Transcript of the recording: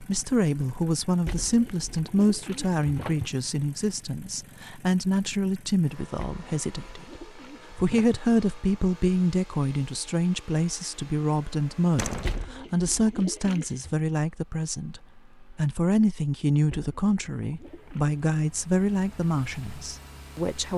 Mr. Abel, who was one of the simplest and most retiring creatures in existence, and naturally timid withal, hesitated, for he had heard of people being decoyed into strange places to be robbed and murdered, under circumstances very like the present, and for anything he knew to the contrary, by guides very like the Martians. Which, however,